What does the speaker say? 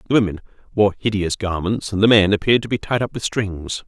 The women wore hideous garments, and the men appeared to be tied up with strings.